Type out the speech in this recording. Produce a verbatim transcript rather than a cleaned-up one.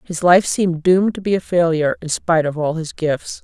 His life seemed doomed to be a failure in spite of all his gifts.